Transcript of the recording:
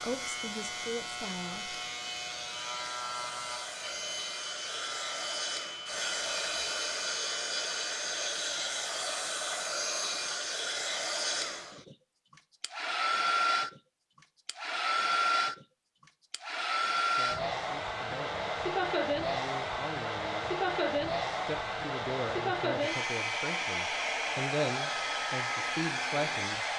Oaks in his fluid style. C'est parfait. C'est parfait. Step through the door and found a couple of Frenchmen, and then, as the speed slackened,